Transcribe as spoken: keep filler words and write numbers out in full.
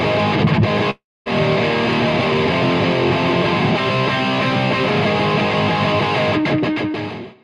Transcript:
(no speech)